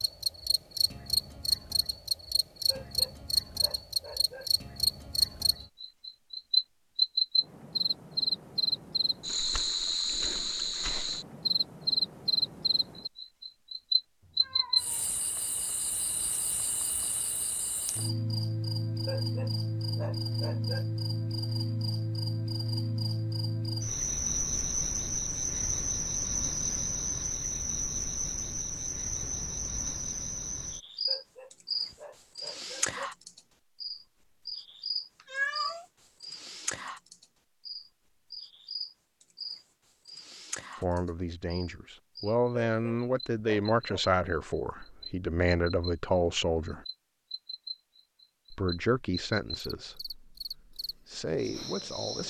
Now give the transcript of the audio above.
Warned of these dangers. Well then, what did they march us out here for? He demanded of the tall soldier. For jerky sentences. Say, what's all this